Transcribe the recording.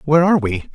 Where are we?